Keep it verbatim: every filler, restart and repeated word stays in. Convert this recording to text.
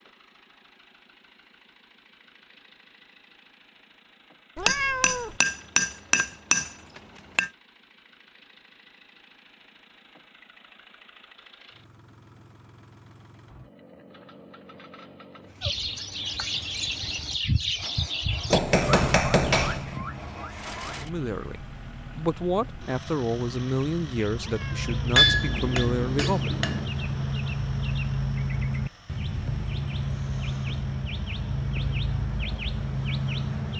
Familiarly. But what, after all, is a million years that we should not speak familiarly of it?